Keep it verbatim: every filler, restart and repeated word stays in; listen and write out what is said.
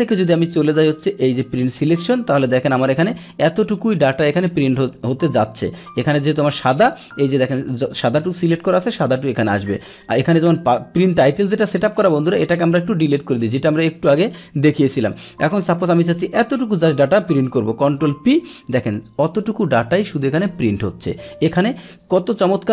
থেকে যদি আমি চলে যাই হচ্ছে এই যে প্রিন্ট সিলেকশন, তাহলে দেখেন আমার এখানে এতটুকুই ডাটা এখানে প্রিন্ট হতে যাচ্ছে। এখানে যেহেতু আমার সাদা, এই যে দেখেন সাদাটুকু সিলেক্ট করা আছে, সাদাটুকু এখানে আসবে। আর এখানে যেমন প্রিন্ট টাইটেল যেটা সেট আপ করা বন্ধুরা, এটাকে আমরা একটু ডিলিট করে দিই, যেটা আমরা একটু আগে দেখিয়েছিলাম। এখন সাপোজ আমি চাচ্ছি এতটুকু জাস্ট ডাটা প্রিন্ট করব, কন্ট্রোল পি, দেখেন অতটুকু ডাটাই শুধু এখানে প্রিন্ট হচ্ছে। এখানে কত চমৎকার